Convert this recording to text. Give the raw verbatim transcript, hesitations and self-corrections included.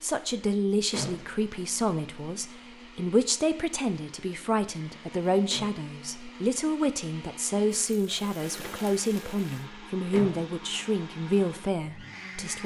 Such a deliciously creepy song it was, in which they pretended to be frightened at their own shadows, little witting that so soon shadows would close in upon them, from whom they would shrink in real fear.